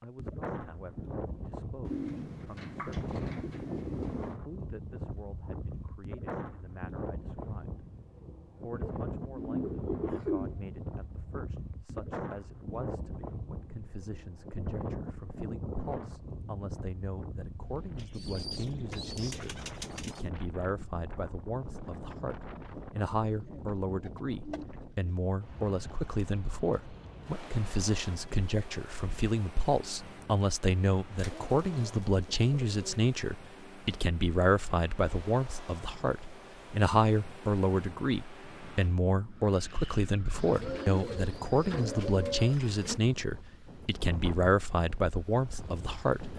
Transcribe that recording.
I was not, however, disposed, from the surface, to conclude that this world had been created in the manner I described, for it is much more likely that God made it at the first such as it was to be. What can physicians conjecture from feeling a pulse, unless they know that according as the blood changes its nature, it can be rarefied by the warmth of the heart in a higher or lower degree, and more or less quickly than before? What can physicians conjecture from feeling the pulse, unless they know that according as the blood changes its nature, it can be rarefied by the warmth of the heart in a higher or lower degree, and more or less quickly than before? Know that according as the blood changes its nature, it can be rarefied by the warmth of the heart